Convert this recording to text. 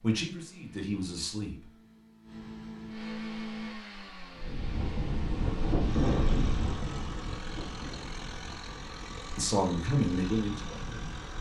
when she perceived that he was asleep. Saw him coming, they went into